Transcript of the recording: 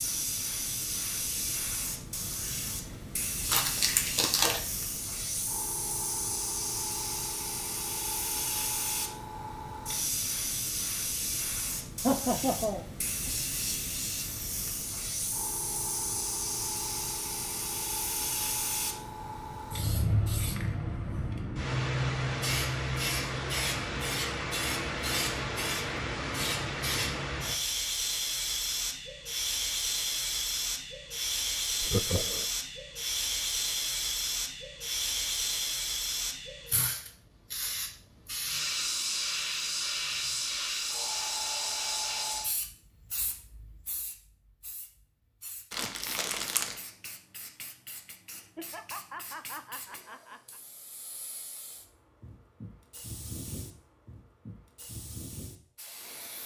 (no speech)